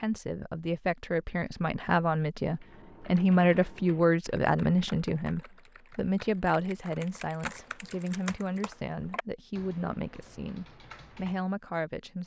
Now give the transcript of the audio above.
apprehensive of the effect her appearance might have on Mitya, and he muttered a few words of admonition to him. But Mitya bowed his head in silence, giving him to understand that he would not make a scene. Mikhail Makarovich